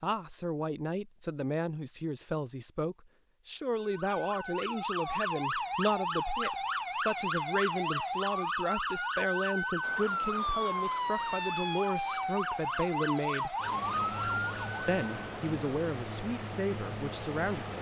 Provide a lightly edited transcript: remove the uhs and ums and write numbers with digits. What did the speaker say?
"Ah, Sir White Knight," said the man, whose tears fell as he spoke, "surely thou art an angel of heaven, not of the pit, such as have ravaged and slaughtered throughout this fair land since good King Pellam was struck by the dolorous stroke that Balin made." Then he was aware of a sweet savour which surrounded him.